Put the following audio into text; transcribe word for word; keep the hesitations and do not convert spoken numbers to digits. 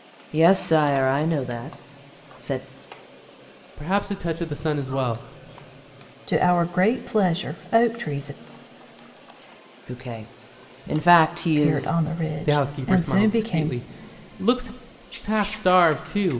Yes, sire, I know that, said... Perhaps a touch of the sun as well. To our great pleasure, oak trees... Bouquet. In fact, he is... on the ridge, the housekeeper and soon became... Looks half-starved, too.